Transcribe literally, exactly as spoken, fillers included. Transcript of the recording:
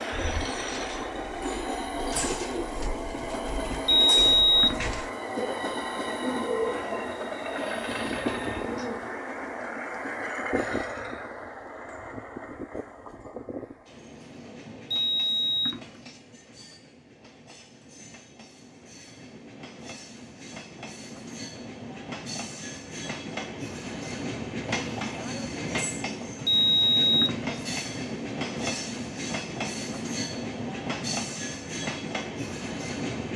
(no speech)